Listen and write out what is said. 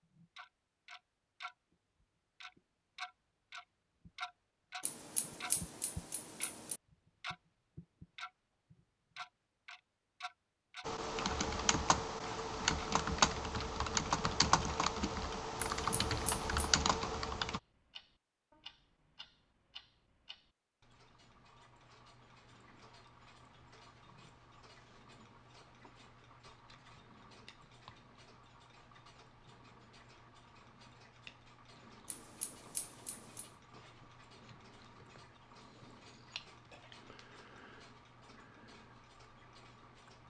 (no speech)